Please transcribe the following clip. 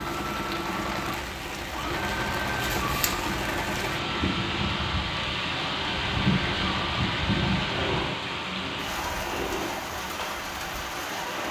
(no speech)